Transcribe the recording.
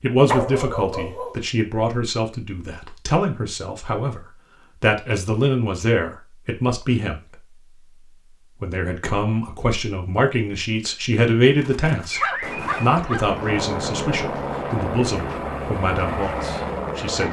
It was with difficulty that she had brought herself to do that, telling herself, however, that as the linen was there, it must be hemmed. When there had come a question of marking the sheets, she had evaded the task, not without raising suspicion in the bosom of Madame Rotz. She said